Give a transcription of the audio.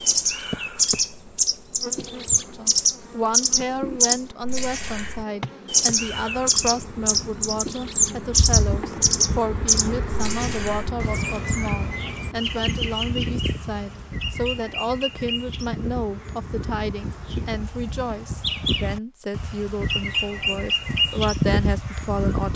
One pair went on the western side, and the other crossed Mirkwood Water at the shallows, for being midsummer the water was but small, and went along the east side, so that all the kindred might know of the tidings, and rejoice. "Then," said Theodore in a cold voice, "what then has befallen Otto?"